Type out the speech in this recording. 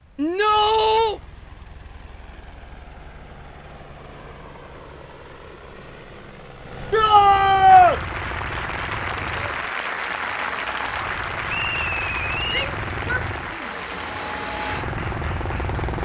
No!